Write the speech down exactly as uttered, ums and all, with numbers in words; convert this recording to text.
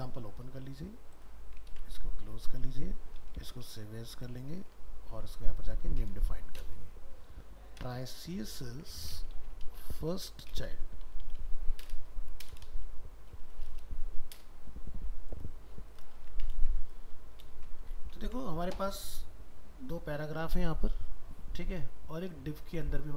Example open कर लीजिए, इसको क्लोज कर लीजिए, इसको सेव एज कर लेंगे और इसको यहाँ पर जाके नेम डिफाइन कर देंगे। Pricius फर्स्ट चाइल्ड, तो देखो हमारे पास दो पैराग्राफ हैं यहाँ पर, ठीक है, और एक डिव के अंदर भी